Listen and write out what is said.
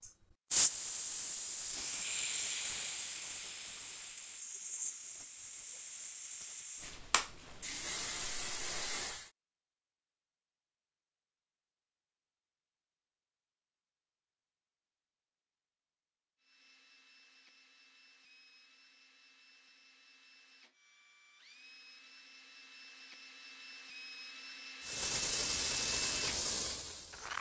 (no speech)